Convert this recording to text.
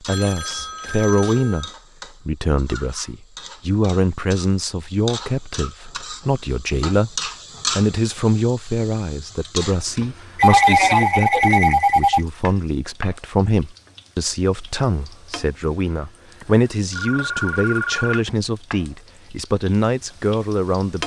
"Alas, fair Rowena," returned de Bracy, "you are in presence of your captive, not your jailer, and it is from your fair eyes that de Bracy must receive that doom which you fondly expect from him." "Delicacy of tongue," said Rowena, "when it is used to veil churlishness of deed, is but a knight's girdle around the